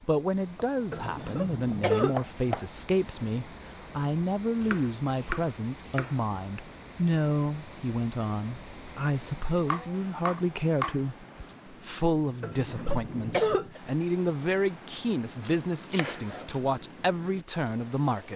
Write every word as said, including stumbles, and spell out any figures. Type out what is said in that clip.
But when it does happen that a name or face escapes me, I never lose my presence of mind. No," he went on, "I suppose you'd hardly care to." Full of disappointments, and needing the very keenest business instinct to watch every turn of the market,